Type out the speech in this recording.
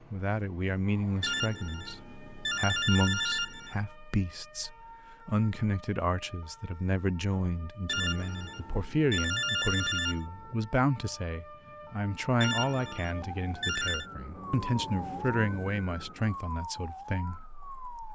Without it we are meaningless fragments, half monks, half beasts, unconnected arches that have never joined into a man. The Porphyrion, according to you, was bound to say, I am trying all I can to get into the Terra Frame. No intention of frittering away my strength on that sort of thing.